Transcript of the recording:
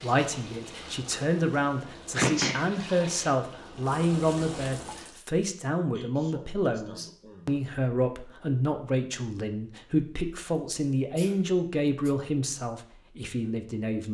Lighting it, she turned around to see Anne herself lying on the bed, face downward among the pillows. Picking her up, and not Rachel Lynde, who'd pick faults in the angel Gabriel himself if he lived in Avon.